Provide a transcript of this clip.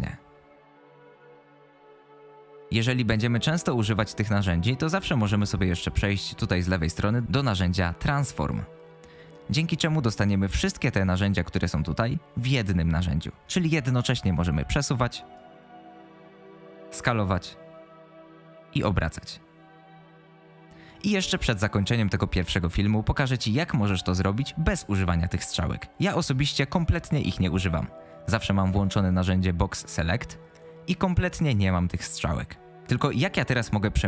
Jeżeli będziemy często używać tych narzędzi, to zawsze możemy sobie jeszcze przejść tutaj z lewej strony do narzędzia Transform. Dzięki czemu dostaniemy wszystkie te narzędzia, które są tutaj, w jednym narzędziu. Czyli jednocześnie możemy przesuwać, skalować i obracać. I jeszcze przed zakończeniem tego pierwszego filmu pokażę Ci, jak możesz to zrobić bez używania tych strzałek. Ja osobiście kompletnie ich nie używam. Zawsze mam włączone narzędzie Box Select i kompletnie nie mam tych strzałek. Tylko jak ja teraz mogę